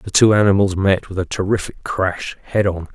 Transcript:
The two animals met with a terrific crash head-on,